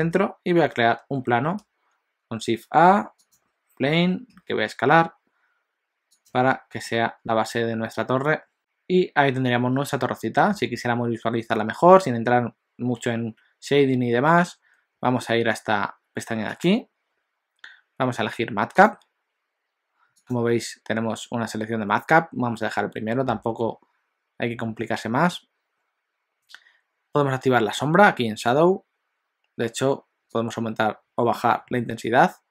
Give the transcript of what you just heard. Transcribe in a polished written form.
centro y voy a crear un plano con Shift A, Plane, que voy a escalar para que sea la base de nuestra torre. Y ahí tendríamos nuestra torrecita. Si quisiéramos visualizarla mejor, sin entrar mucho en shading y demás, vamos a ir a esta pestaña de aquí. Vamos a elegir Matcap. Como veis, tenemos una selección de Matcap. Vamos a dejar el primero, tampoco hay que complicarse más. Podemos activar la sombra aquí en Shadow. De hecho, podemos aumentar o bajar la intensidad.